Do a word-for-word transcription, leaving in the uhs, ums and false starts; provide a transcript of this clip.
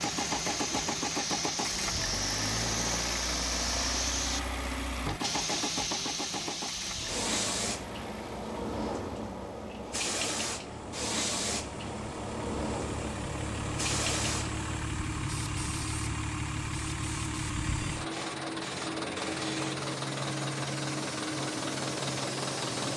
(no speech)